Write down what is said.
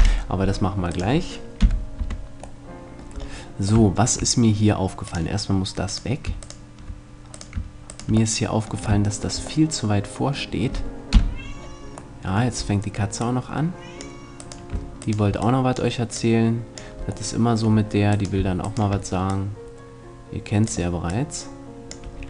Aber das machen wir gleich. So, was ist mir hier aufgefallen? Erstmal muss das weg. Mir ist hier aufgefallen, dass das viel zu weit vorsteht. Ja, jetzt fängt die Katze auch noch an. Die wollte auch noch was euch erzählen. Das ist immer so mit der, die will dann auch mal was sagen. Ihr kennt sie ja bereits.